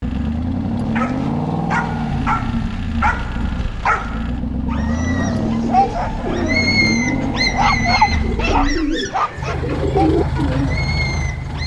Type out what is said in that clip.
(no speech)